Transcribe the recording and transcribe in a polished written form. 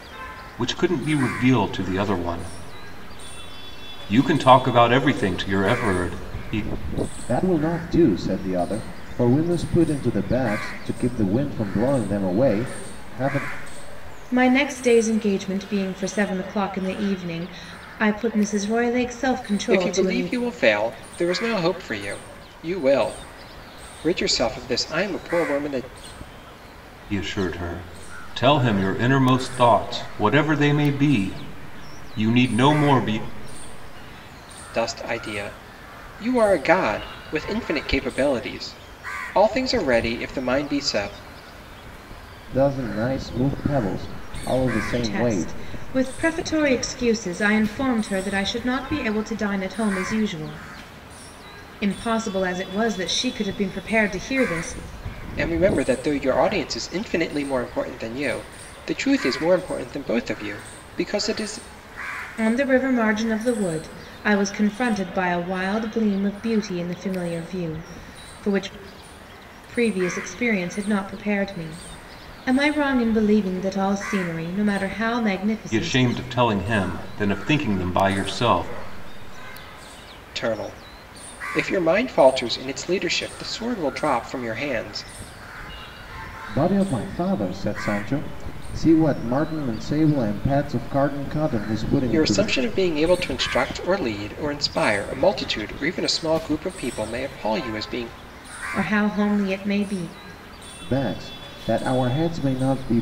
which couldn't be revealed to the other one. You can talk about everything to your Everard. That will not do, said the other, for we must put into the bags, to keep the wind from blowing them away, My next day's engagement being for 7 o'clock in the evening, I put Mrs. Roylake's self-control to... If you believe you will fail, there is no hope for you. You will. Rid yourself of this. I am a poor woman that... He assured her. Tell him your innermost thoughts, whatever they may be. You need no more dust idea. You are a god, with infinite capabilities. All things are ready if the mind be set. Dozen nice smooth pebbles, all of the same weight. With prefatory excuses, I informed her that I should not be able to dine at home as usual. Impossible as it was that she could have been prepared to hear this. And remember that though your audience is infinitely more important than you, the truth is more important than both of you, because it is... On the river margin of the wood, I was confronted by a wild gleam of beauty in the familiar view, for which previous experience had not prepared me. Am I wrong in believing that all scenery, no matter how magnificent... Be ashamed of telling him than of thinking them by yourself. Turtle. If your mind falters in its leadership, the sword will drop from your hands. Body of my father, said Sancho. See what Martin and Sable and pads of cardon cotton is putting Your assumption of being able to instruct or lead or inspire a multitude or even a small group of people may appall you as being... Or how homely it may be. Bags, that our heads may not be